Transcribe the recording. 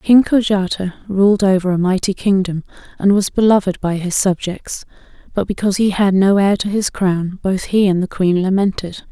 Hinkojata ruled over a mighty kingdom and was beloved by his subjects, but because he had no heir to his crown, both he and the queen lamented.